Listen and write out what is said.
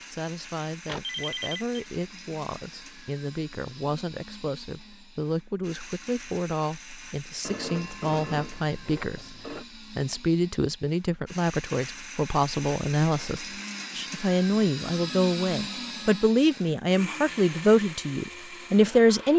Satisfied that whatever it was in the beaker wasn't explosive, the liquid was quickly poured off into 16 small half-pint beakers and speeded to as many different laboratories for possible analysis. If I annoy you, I will go away. But believe me, I am heartily devoted to you, and if there is any